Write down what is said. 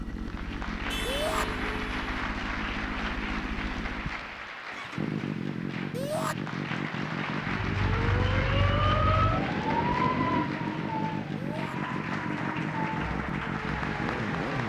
(no speech)